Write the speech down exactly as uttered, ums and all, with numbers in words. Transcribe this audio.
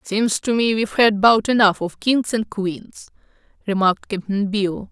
"Seems to me we've heard about enough of kings and queens," remarked Captain Bill.